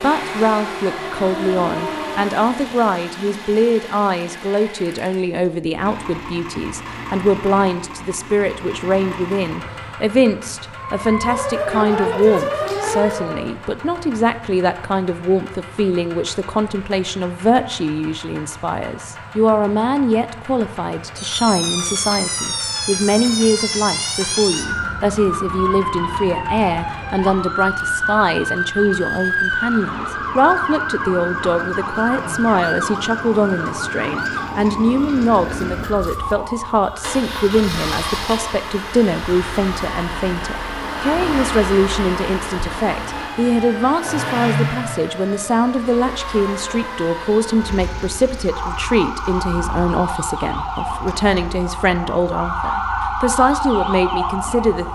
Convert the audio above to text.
Fat Ralph looked coldly on, and Arthur Gride, whose bleared eyes gloated only over the outward beauties, and were blind to the spirit which reigned within, evinced a fantastic kind of warmth, certainly, but not exactly that kind of warmth of feeling which the contemplation of virtue usually inspires. You are a man yet qualified to shine in society, with many years of life before you, that is, if you lived in freer air, and under brighter skies, and chose your own companions. Ralph looked at the old dog with a quiet smile as he chuckled on in this strain, and Newman Noggs in the closet felt his heart sink within him as the prospect of dinner grew fainter and fainter. Carrying this resolution into instant effect, he had advanced as far as the passage when the sound of the latchkey in the street door caused him to make a precipitate retreat into his own office again, returning to his friend old Arthur. Precisely what made me consider the